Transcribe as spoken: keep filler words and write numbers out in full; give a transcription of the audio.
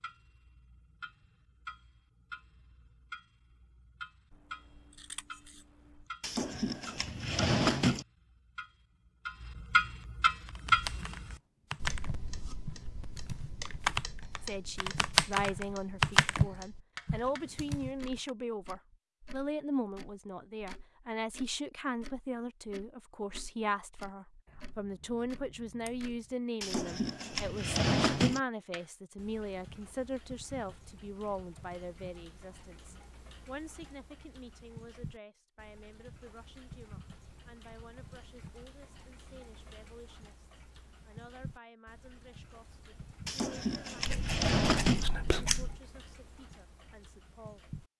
said she, rising on her feet before him, and all between you and me shall be over. Lily at the moment was not there, and as he shook hands with the other two, of course he asked for her. From the tone which was now used in naming them, it was sufficiently manifest that Amelia considered herself to be wronged by their very existence. One significant meeting was addressed by a member of the Russian Duma, and by one of Russia's oldest and sanest revolutionists, another by Madame Breshkovsky, who later managed the fortress of Saint Peter and Saint Paul.